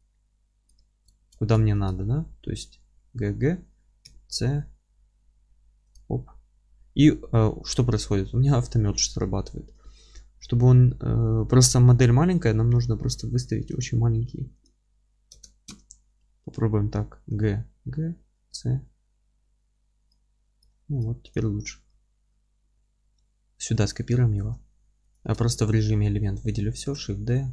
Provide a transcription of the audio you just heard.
куда мне надо, да? То есть GG, C, оп. И что происходит? У меня автомердж срабатывает. Чтобы он... просто модель маленькая, нам нужно просто выставить очень маленький. Попробуем так. G, C. Ну вот, теперь лучше. Сюда скопируем его. Я просто в режиме элемент выделю все, Shift-D.